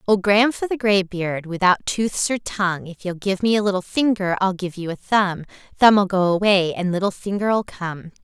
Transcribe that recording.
"Old Grandfather Graybeard, without tooths or tongue, if you'll give me a little finger, I'll give you a thumb. Thumb'll go away and little finger'll come."